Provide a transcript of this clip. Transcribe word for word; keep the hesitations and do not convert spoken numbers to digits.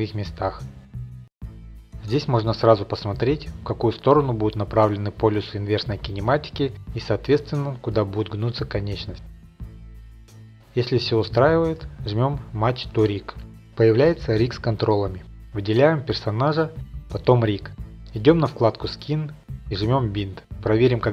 своих местах. Здесь можно сразу посмотреть, в какую сторону будут направлены полюсы инверсной кинематики и соответственно, куда будет гнуться конечность. Если все устраивает, жмем Match to Rig. Появляется Rig с контролами. Выделяем персонажа, потом Rig. Идем на вкладку Skin и жмем Bind. Проверим, как